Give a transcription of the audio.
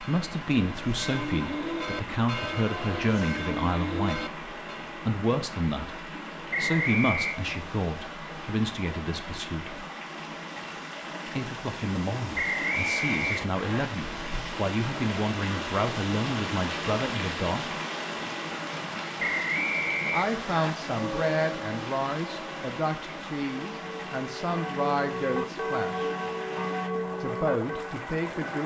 It must have been through Sophie that the Count had heard of her journey to the Isle of Wight; and worse than that, Sophie must, as she thought, have instigated this pursuit. 8 o'clock in the morning, and see, it is now 11, while you have been wandering about alone with my brother in the dark. I found some bread and rice, a Dutch cheese, and some dry goat's flesh. The boat to take the goods